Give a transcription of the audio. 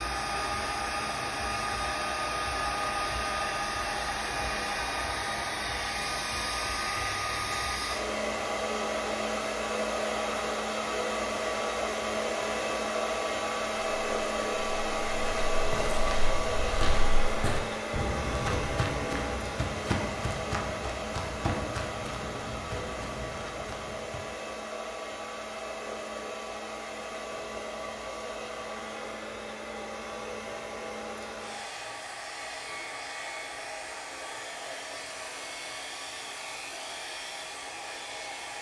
(no speech)